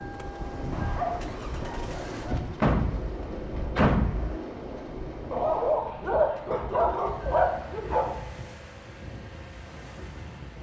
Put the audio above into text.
(no speech)